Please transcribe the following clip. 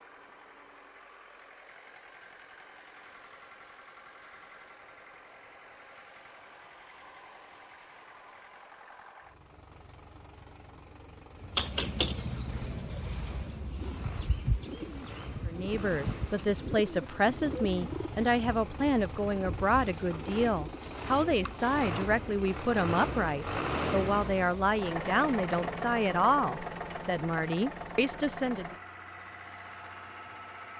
Neighbors, but this place oppresses me, and I have a plan of going abroad a good deal. How they sigh directly we put 'em upright, but while they are lying down they don't sigh at all, said Marty. Grace descended